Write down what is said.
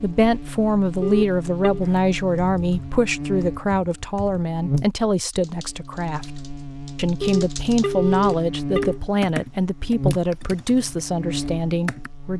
The bent form of the leader of the rebel Nyjord army pushed through the crowd of taller men until he stood next to Kraft. And came the painful knowledge that the planet and the people that had produced this understanding were